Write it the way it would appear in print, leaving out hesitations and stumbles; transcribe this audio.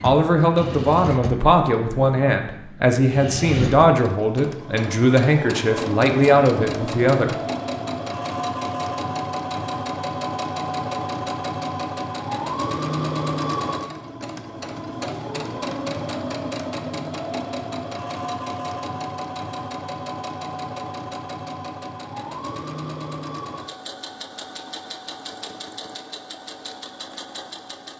Oliver held up the bottom of the pocket with one hand, as he had seen the Dodger hold it, and drew the handkerchief lightly out of it with the other.